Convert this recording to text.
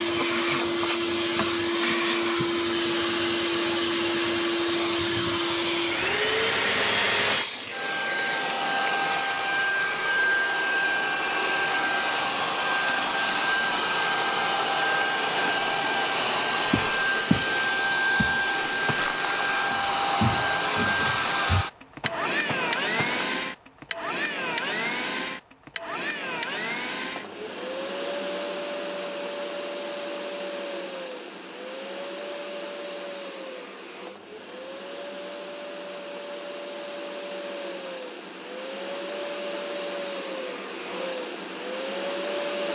(no speech)